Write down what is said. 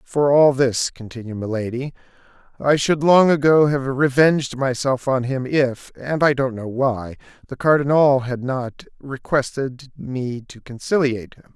For all this, continued Milady, I should long ago have revenged myself on him if, and I don't know why, the Cardinal had not requested me to conciliate him.